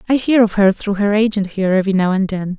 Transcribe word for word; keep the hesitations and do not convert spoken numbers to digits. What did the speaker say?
I hear of her through her agent here every now and then.